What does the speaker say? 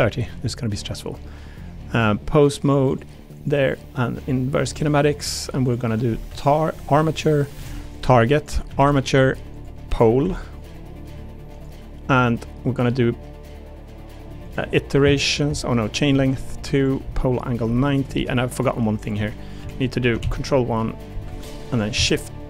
30. It's going to be stressful. Pose mode there, and inverse kinematics, and we're going to do armature, target, armature, pole, and we're going to do iterations, chain length 2, pole angle 90, and I've forgotten one thing here. Need to do control 1 and then shift